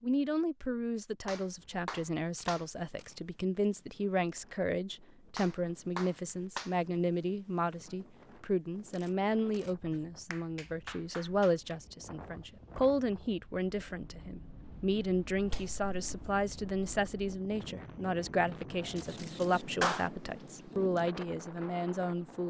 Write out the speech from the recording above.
We need only peruse the titles of chapters in Aristotle's Ethics to be convinced that he ranks courage, temperance, magnificence, magnanimity, modesty, prudence, and a manly openness among the virtues, as well as justice and friendship. Cold and heat were indifferent to him. Meat and drink he sought as supplies to the necessities of nature, not as gratifications of his voluptuous appetites. Cruel ideas of a man's own fool.